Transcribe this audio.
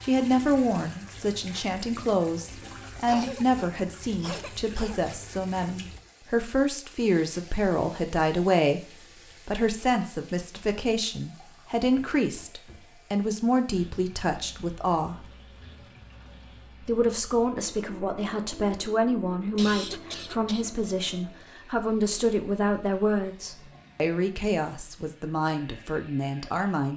She had never worn such enchanting clothes, and never had seemed to possess so many. Her first fears of peril had died away, but her sense of mystification had increased and was more deeply touched with awe. They would have scorned to speak of what they had to bear to anyone who might, from his position, have understood it without their words. Fiery chaos was the mind of Ferdinand Armine.